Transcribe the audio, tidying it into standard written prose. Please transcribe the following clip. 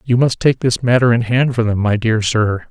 You must take this matter in hand for them, my dear sir.